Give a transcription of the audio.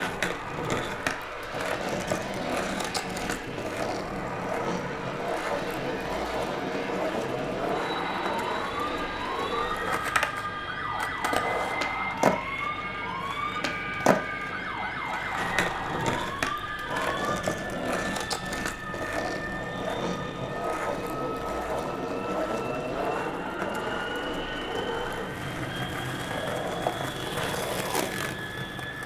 (no speech)